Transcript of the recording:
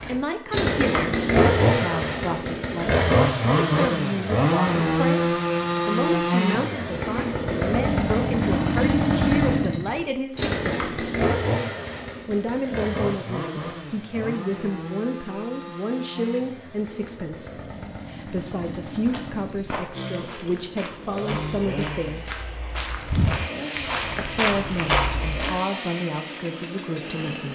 It might come in handy, growled the saucy Slut. "Didn't Toby use a walking plank?" The moment he mounted the fox, the men broke into a hearty cheer of delight at his success. When Diamond went home at night, he carried with him £1, 1 shilling, and 6pence, besides a few coppers extra which had followed some of the fares. But Sarah's neighed, and paused on the outskirts of the group to listen.